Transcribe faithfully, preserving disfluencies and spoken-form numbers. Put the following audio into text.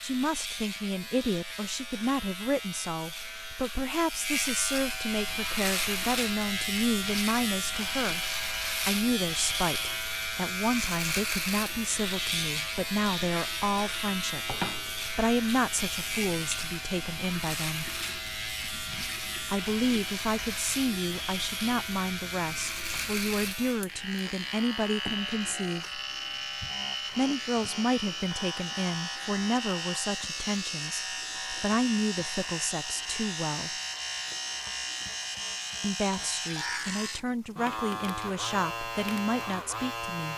She must think me an idiot, or she could not have written so, but perhaps this has served to make her character better known to me than mine is to her. I knew their spite. At one time they could not be civil to me, but now they are all friendship. But I am not such a fool as to be taken in by them. I believe if I could see you, I should not mind the rest, for you are dearer to me than anybody can conceive. Many girls might have been taken in, for never were such attentions, but I knew the fickle sex too well. In Bath Street, and I turned directly into a shop that he might not speak to me.